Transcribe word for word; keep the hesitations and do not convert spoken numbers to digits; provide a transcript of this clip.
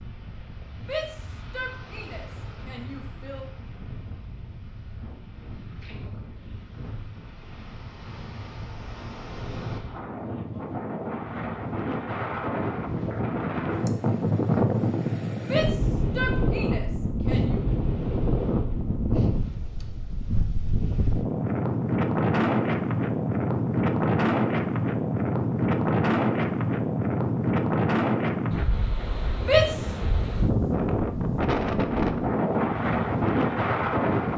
Mister Penis, can you fill... Mister Penis, can you... Miss...